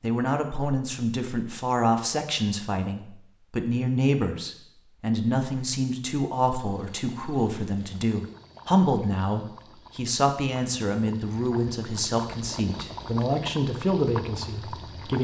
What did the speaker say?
They were not opponents from different far-off sections fighting, but near neighbors, and nothing seemed too awful or too cruel for them to do. Humbled now, he sought the answer amid the ruins of his self-conceit. An election to fill the vacancy, giving